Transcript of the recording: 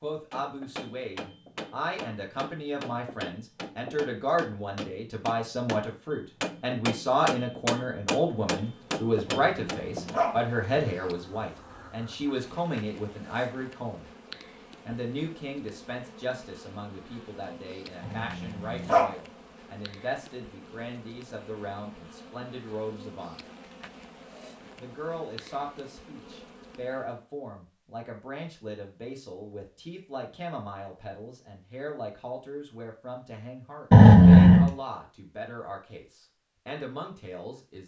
Quoth Abu Suwaid, I and a company of my friends entered a garden one day to buy somewhat of fruit, and we saw in a corner an old woman who was bright of face, but her head hair was white, and she was combing it with an ivory comb. And the new king dispensed justice among the people that day in a fashion right royal, and invested the grandees of the realm in splendid robes of honor. The girl is soft of speech, fair of form, like a branchlet of basil, with teeth like chamomile petals, and hair like halters wherefrom to hang harps. Beg Allah to better our case. And among tales is